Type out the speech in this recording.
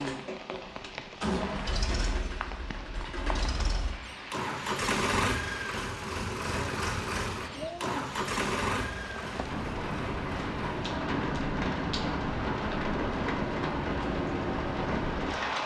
(no speech)